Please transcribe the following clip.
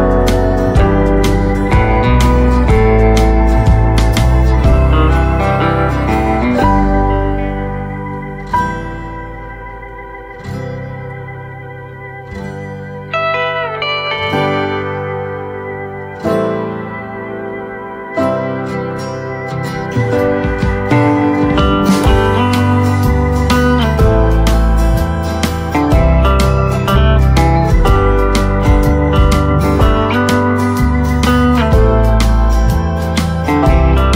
(no speech)